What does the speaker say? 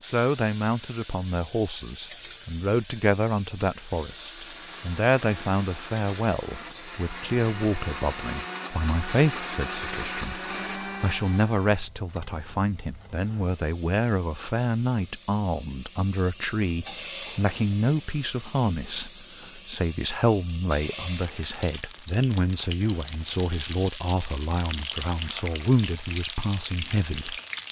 So they mounted upon their horses, and rode together unto that forest, and there they found a fair well, with clear water bubbling. By my faith, said Sir Tristram, I shall never rest till that I find him. Then were they ware of a fair knight armed under a tree, lacking no piece of harness, save his helm lay under his head. Then when Sir Uwaine saw his lord Arthur lie on the ground sore wounded, he was passing heavy.